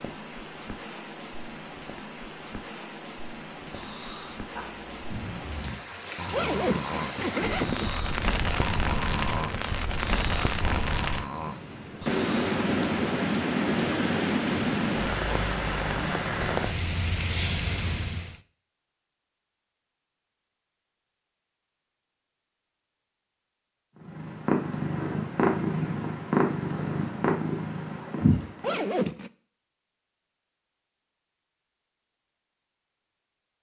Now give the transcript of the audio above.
(no speech)